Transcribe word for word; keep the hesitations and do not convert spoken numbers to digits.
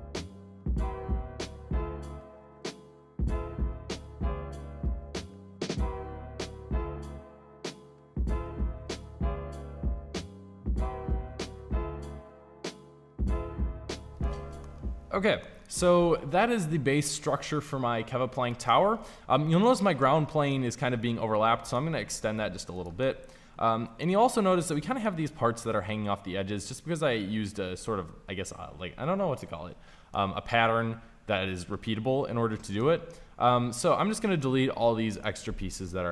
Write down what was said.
Okay, so that is the base structure for my Kevaplank tower. Um, you'll notice my ground plane is kind of being overlapped, so I'm going to extend that just a little bit. Um, and you also notice that we kind of have these parts that are hanging off the edges just because I used a sort of, I guess, uh, like, I don't know what to call it, um, a pattern that is repeatable in order to do it. Um, so I'm just going to delete all these extra pieces that are